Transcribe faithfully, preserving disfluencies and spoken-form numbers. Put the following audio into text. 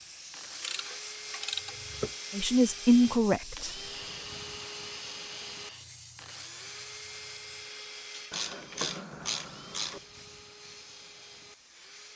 Information is incorrect.